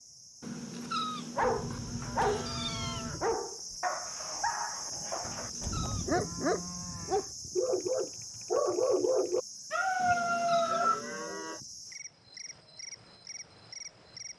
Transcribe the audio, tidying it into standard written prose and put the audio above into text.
(no speech)